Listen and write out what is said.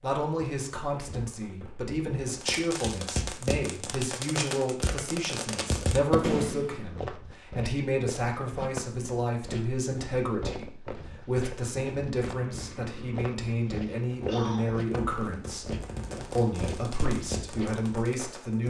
Not only his constancy, but even his cheerfulness, nay, his usual facetiousness, never forsook him, and he made a sacrifice of his life to his integrity, with the same indifference that he maintained in any ordinary occurrence. Only a priest who had embraced the new